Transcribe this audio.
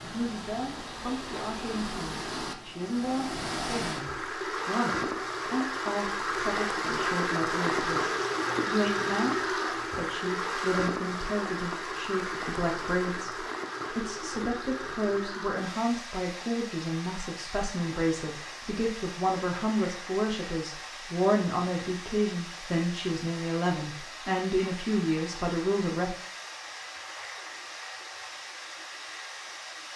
Move down, pump the artery in front. Chin down, head down. 1, and 5 seconds and short mobility. Great now, said she, with an interrogative shake of the black braids. Its seductive curves were enhanced by a gorgeous and massive specimen bracelet, the gift of one of her humblest worshippers, worn in honor of the occasion. Then she was nearly 11, and in a few years, by the rules of